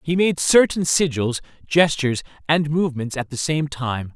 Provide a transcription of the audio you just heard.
He made certain sigils, gestures, and movements at the same time.